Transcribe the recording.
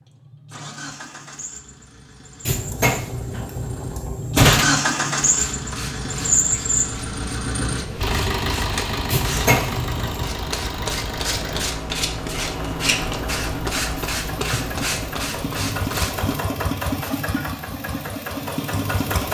(no speech)